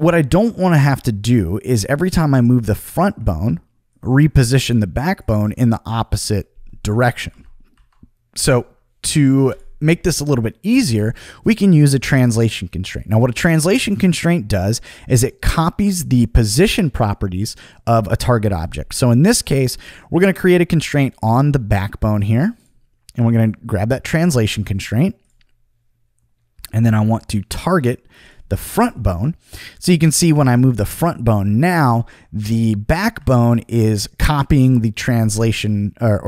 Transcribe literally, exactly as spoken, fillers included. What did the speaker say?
what I don't want to have to do is every time I move the front bone, reposition the backbone in the opposite direction. So to make this a little bit easier, we can use a translation constraint. Now, what a translation constraint does is it copies the position properties of a target object. So in this case, we're going to create a constraint on the backbone here, and we're going to grab that translation constraint. And then I want to target the front bone. So you can see when I move the front bone now, the backbone is copying the translation or